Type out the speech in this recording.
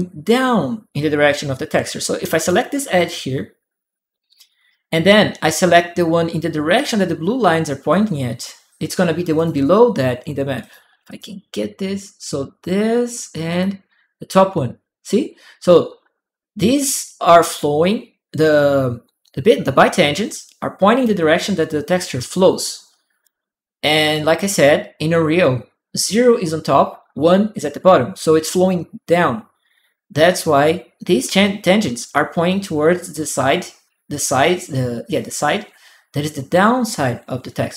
down in the direction of the texture. So if I select this edge here, and then I select the one in the direction that the blue lines are pointing at, it's going to be the one below that in the map. If I can get this, so this and the top one, see? So these are flowing, the bitangents are pointing the direction that the texture flows. And like I said, in Unreal, 0 is on top, 1 is at the bottom, so it's flowing down. That's why these tangents are pointing towards the side that is the downside of the text.